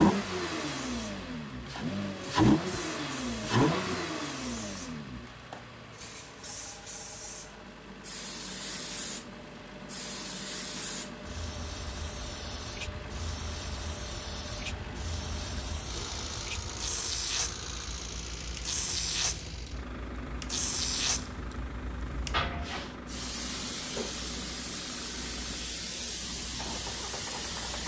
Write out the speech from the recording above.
(no speech)